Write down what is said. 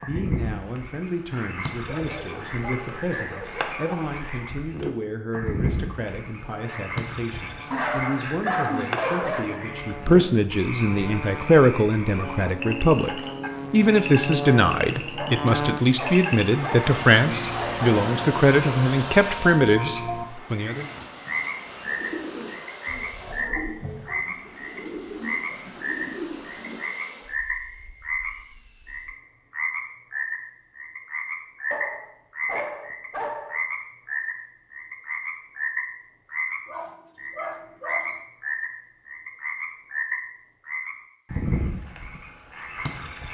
Being now on friendly terms with ministers and with the President, Eveline continued to wear her aristocratic and pious affectations, and was won for her the sympathy of the chief personages in the anti-clerical and democratic republic. Even if this is denied, it must at least be admitted that to France belongs the credit of having kept primitives when the other...